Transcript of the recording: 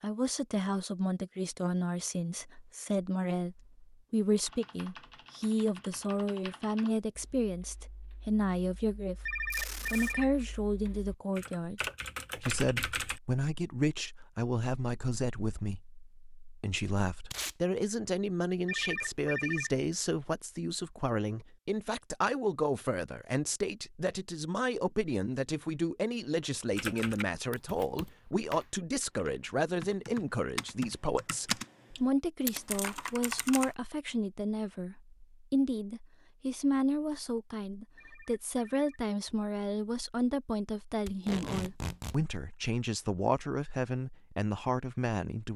"I was at the house of Monte Cristo on our sins," said Morel. "We were speaking, he of the sorrow your family had experienced, and I of your grief, when a carriage rolled into the courtyard. She said, 'When I get rich, I will have my Cosette with me.' And she laughed. There isn't any money in Shakespeare these days, so what's the use of quarreling? In fact, I will go further and state that it is my opinion that if we do any legislating in the matter at all, we ought to discourage rather than encourage these poets." Monte Cristo was more affectionate than ever. Indeed, his manner was so kind that several times Morel was on the point of telling him all. Winter changes the water of heaven and the heart of man into